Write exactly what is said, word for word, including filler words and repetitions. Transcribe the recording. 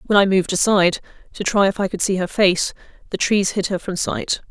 When I moved aside to try if I could see her face, the trees hid her from sight.